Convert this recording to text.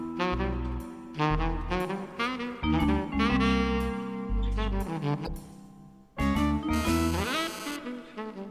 (no speech)